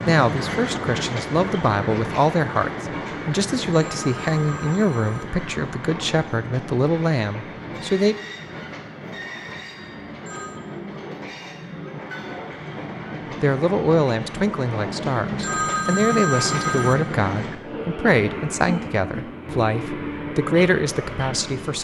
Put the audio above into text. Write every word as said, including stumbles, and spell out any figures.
Now, these first Christians loved the Bible with all their hearts, and just as you like to see hanging in your room the picture of the Good Shepherd with the little lamb, so they... their little oil lamps twinkling like stars, and there they listened to the Word of God, and prayed and sang together. Life, the greater is the capacity for